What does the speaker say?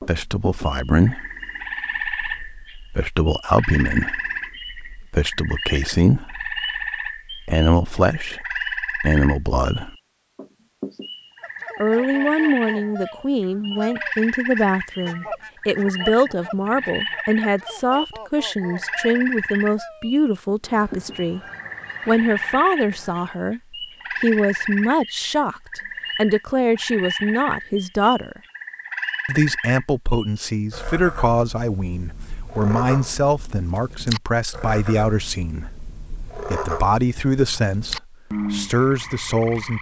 vegetable fibrin, vegetable albumin, vegetable casein, animal flesh, animal blood. Early one morning, the queen went into the bathroom. It was built of marble and had soft cushions trimmed with the most beautiful tapestry. When her father saw her, he was much shocked and declared she was not his daughter. These ample potencies, fitter cause, I ween, were mine's self than marks impressed by the outer scene. Yet the body through the sense stirs the soul's